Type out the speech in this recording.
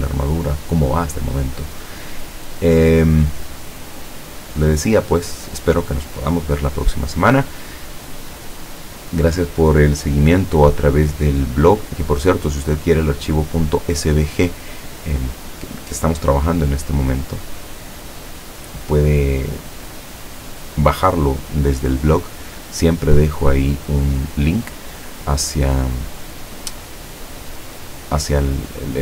la armadura, cómo va hasta el momento. Le decía, pues, espero que nos podamos ver la próxima semana. Gracias por el seguimiento a través del blog. Y por cierto, si usted quiere el archivo .svg que estamos trabajando en este momento, puede bajarlo desde el blog. Siempre dejo ahí un link hacia el